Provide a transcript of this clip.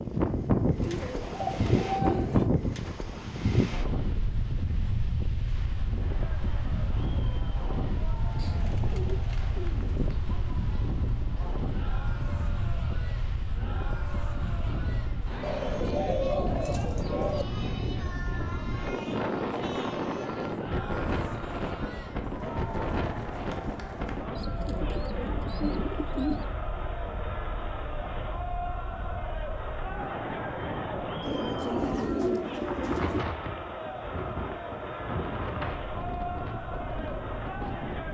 (no speech)